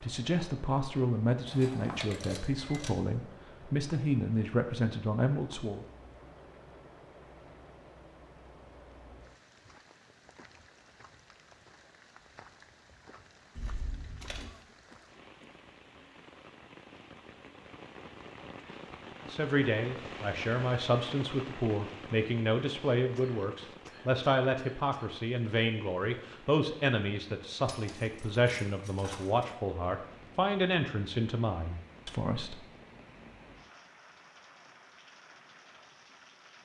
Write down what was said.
To suggest the pastoral and meditative nature of their peaceful calling, Mr. Heenan is represented on Emerald's wall. Every day I share my substance with the poor, making no display of good works, lest I let hypocrisy and vainglory, those enemies that subtly take possession of the most watchful heart, find an entrance into mine. Forest.